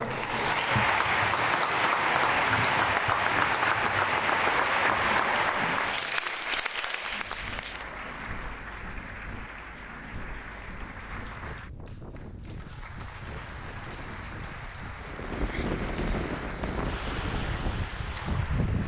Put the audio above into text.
(no speech)